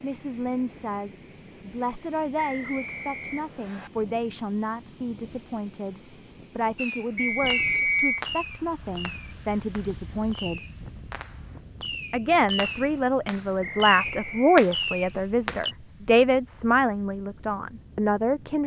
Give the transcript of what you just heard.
Mrs. Lynde says, "Blessed are they who expect nothing, for they shall not be disappointed." But I think it would be worse to expect nothing than to be disappointed. Again the three little invalids laughed uproariously at their visitor. David smilingly looked on. Another kindred